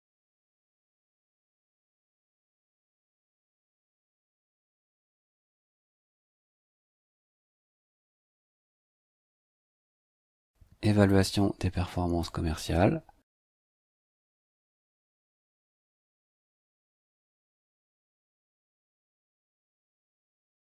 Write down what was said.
Évaluation des performances commerciales.